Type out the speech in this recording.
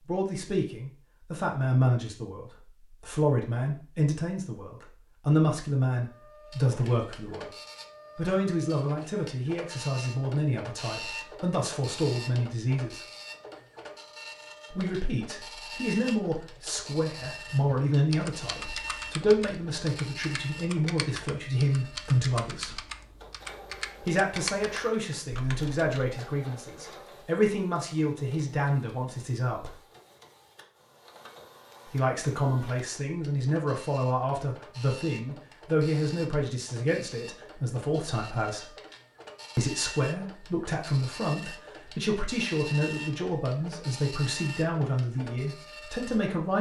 Broadly speaking, the fat man manages the world, the florid man entertains the world, and the muscular man does the work of the world. But owing to his love of activity, he exercises more than any other type, and thus forestalls many diseases. We repeat, he is no more square morally than any other type, so don't make the mistake of attributing any more of this virtue to him than to others. He's apt to say atrocious things and to exaggerate his grievances. Everything must yield to his dander once it is up. He likes the commonplace things and is never a follower after the thing, though he has no prejudices against it, as the fourth type has. Is it square, looked at from the front, but you're pretty sure to note that the jawbones, as they proceed downward under the ear, tend to make a right